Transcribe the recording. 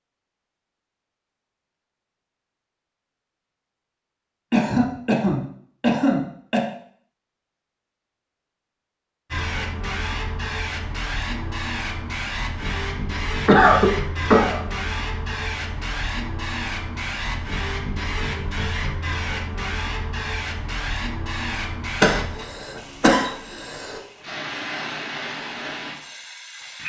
(no speech)